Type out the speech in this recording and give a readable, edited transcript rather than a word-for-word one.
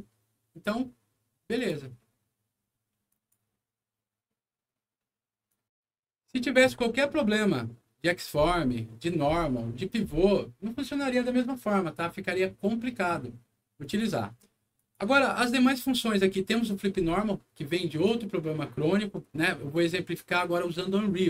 Então, beleza. Se tivesse qualquer problema de Xform, de normal, de pivô, não funcionaria da mesma forma, tá? Ficaria complicado utilizar. Agora, as demais funções aqui, temos o flip normal, que vem de outro problema crônico, né? Eu vou exemplificar agora usando Unreal.